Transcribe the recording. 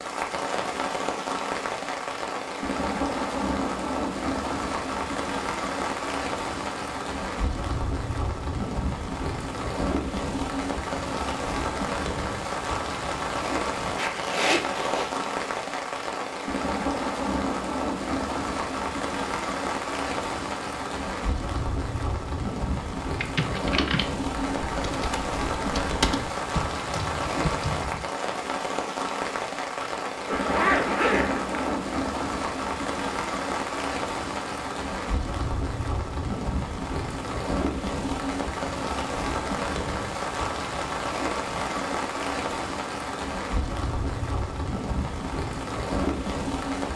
(no speech)